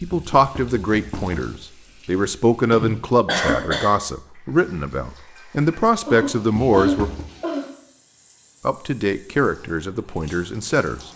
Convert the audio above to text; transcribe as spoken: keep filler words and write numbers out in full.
People talked of the great pointers. They were spoken of in club chat or gossip, written about, and the prospects of the Moors were up-to-date characters of the pointers and setters.